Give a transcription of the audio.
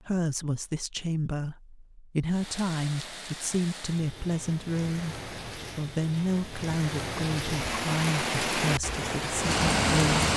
Hers was this chamber. In her time it seemed to me a pleasant room, for then no cloud of gold or crime had burst as it seemed.